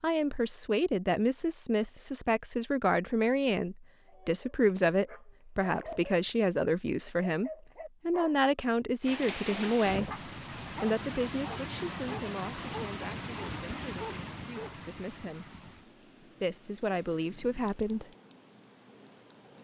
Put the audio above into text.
I am persuaded that Mrs. Smith suspects his regard for Marianne, disapproves of it, perhaps because she has other views for him, and on that account is eager to get him away, and that the business which she sends him off to transact is intended as an excuse to dismiss him. This is what I believe to have happened.